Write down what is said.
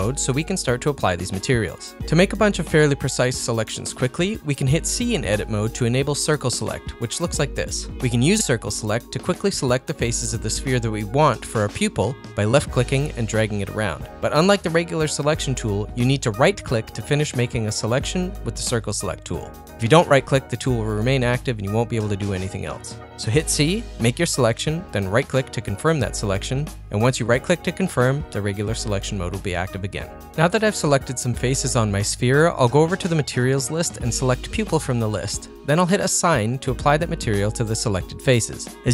mode so we can start to apply these materials. To make a bunch of fairly precise selections quickly, we can hit C in edit mode to enable circle select, which looks like this. We can use circle select to quickly select the faces of the sphere that we want for our pupil by left clicking and dragging it around. But unlike the regular selection tool, you need to right click to finish making a selection with the circle select tool. If you don't right click, the tool will remain active and you won't be able to do anything else. So hit C, make your selection, then right click to confirm that selection, and once you right click to confirm, the regular selection mode will be active again. Now that I've selected some faces on my sphere, I'll go over to the materials list and select pupil from the list. Then I'll hit assign to apply that material to the selected faces.